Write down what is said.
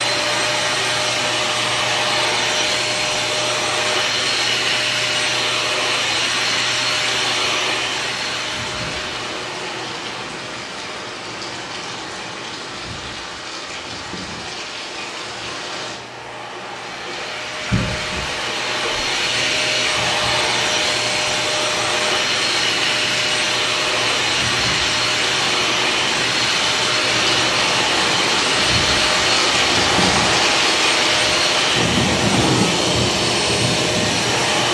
(no speech)